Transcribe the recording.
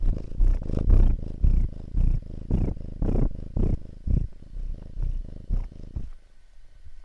(no speech)